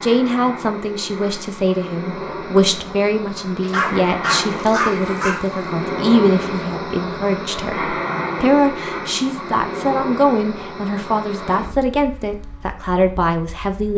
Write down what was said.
Jane had something she wished to say to him, wished very much indeed, yet she felt it would have been difficult even if he had encouraged her. "Tara, she's that set on going, and her father's that set against it," that clattered by with heavily